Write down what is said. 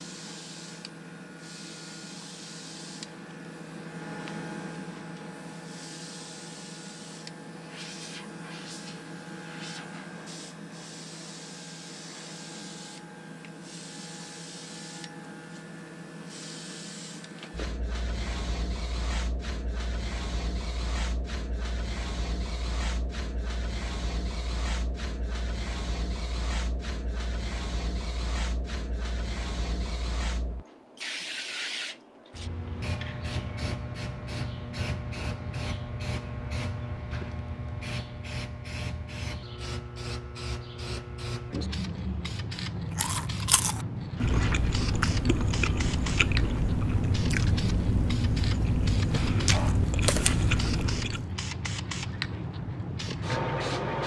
(no speech)